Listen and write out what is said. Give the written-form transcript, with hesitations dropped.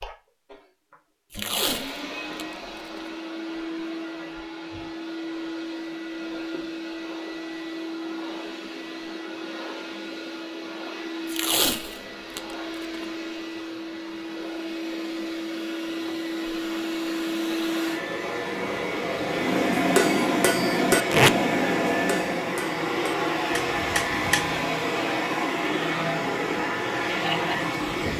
(no speech)